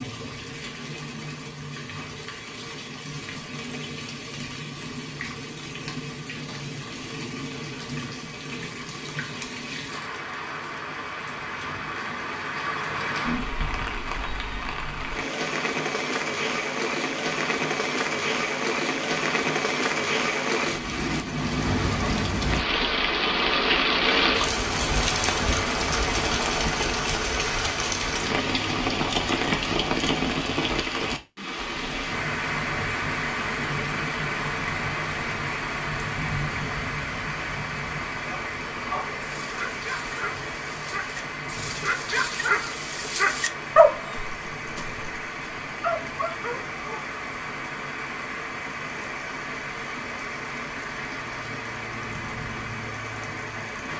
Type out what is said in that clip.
(no speech)